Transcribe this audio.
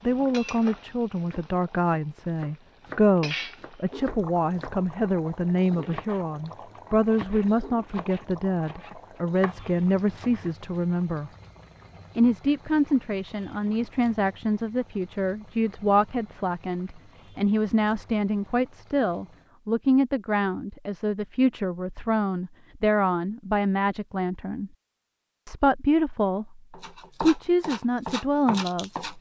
They will look on the children with a dark eye and say, "Go, a Chippewa has come hither with the name of a Huron." Brothers, we must not forget the dead. A Redskin never ceases to remember. In his deep concentration on these transactions of the future, Jude's walk had slackened, and he was now standing quite still, looking at the ground as though the future were thrown thereon by a magic lantern. "Is the spot beautiful? Who chooses not to dwell in love?